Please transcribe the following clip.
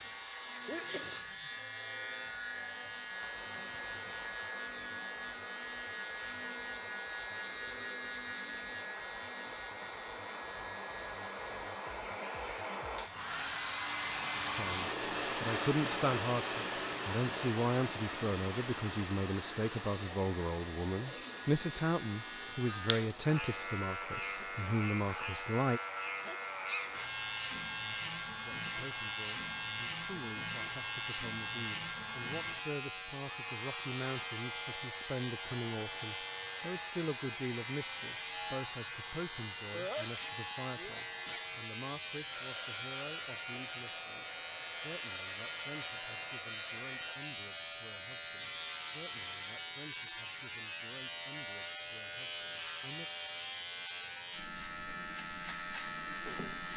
But I couldn't stand Hartley. I don't see why I'm to be thrown over because you've made a mistake about a vulgar old woman. Mrs. Houghton, who is very attentive to the Marquis, and whom the Marquis likes, cruelly sarcastic upon the view, and what furthest part of the Rocky Mountains should he spend the coming autumn? There is still a good deal of mystery, both as to Popenjoy and as to the fireplace, and the Marquis was the hero of these mysteries. Certainly that friendship had given great umbrage to her husband. When the